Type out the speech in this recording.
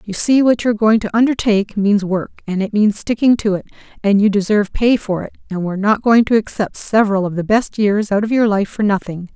You see, what you're going to undertake means work, and it means sticking to it, and you deserve pay for it, and we're not going to accept several of the best years out of your life for nothing.